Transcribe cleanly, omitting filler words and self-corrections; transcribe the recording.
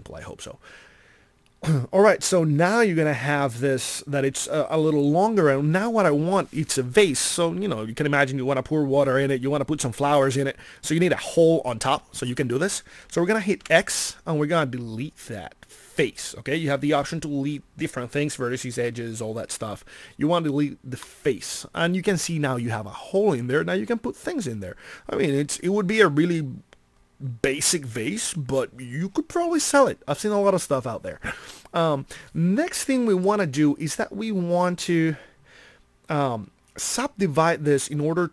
I hope so. All right, so now you're going to have this, that it's a little longer, and now what I want, it's a vase. So, you know, you can imagine you want to pour water in it, you want to put some flowers in it, so you need a hole on top, so you can do this. So we're going to hit X, and we're going to delete that face, okay? You have the option to delete different things, vertices, edges, all that stuff. You want to delete the face, and you can see now you have a hole in there. Now you can put things in there. I mean, it would be a really basic vase, but you could probably sell it. I've seen a lot of stuff out there. Next thing we want to do is that we want to subdivide this in order